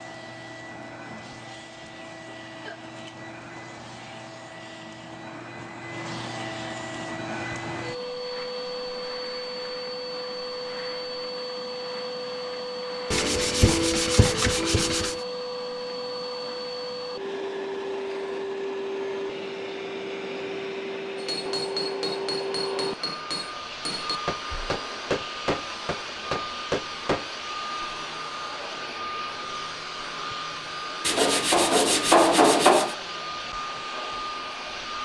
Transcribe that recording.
(no speech)